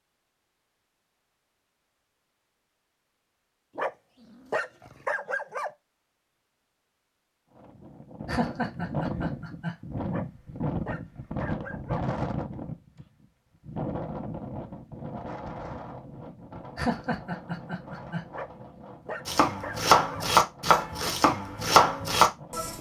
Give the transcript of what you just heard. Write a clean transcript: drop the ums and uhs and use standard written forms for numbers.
(no speech)